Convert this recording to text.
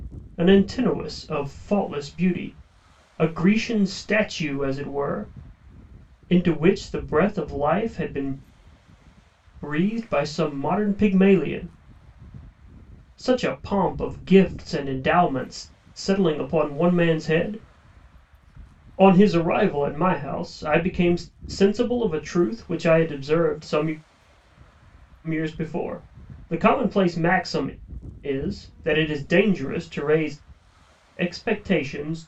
an Antinous of faultless beauty, a Grecian statue as it were, into which the breath of life had been breathed by some modern Pygmalion. Such a pomp of gifts and endowments settling upon one man's head! On his arrival at my house I became sensible of a truth which I had observed some years before. The commonplace maxim is, that it is dangerous to raise expectations